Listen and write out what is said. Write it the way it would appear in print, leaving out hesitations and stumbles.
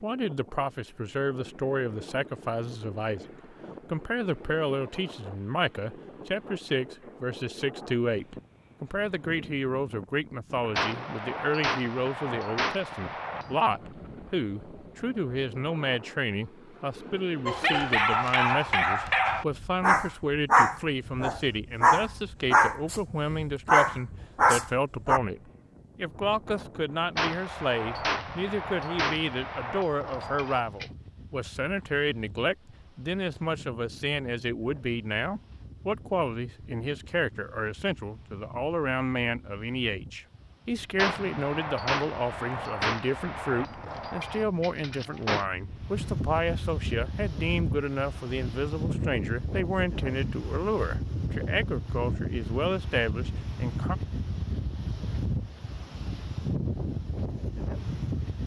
Why did the prophets preserve the story of the sacrifices of Isaac? Compare the parallel teachings in Micah, chapter 6, verses 6-8. Compare the great heroes of Greek mythology with the early heroes of the Old Testament. Lot, who, true to his nomad training, hospitably received the divine messengers, was finally persuaded to flee from the city and thus escape the overwhelming destruction that fell upon it. If Glaucus could not be her slave, neither could he be the adorer of her rival. Was sanitary neglect then as much of a sin as it would be now? What qualities in his character are essential to the all-around man of any age? He scarcely noted the humble offerings of indifferent fruit and still more indifferent wine, which the pious Socia had deemed good enough for the invisible stranger they were intended to allure. Agriculture is well established and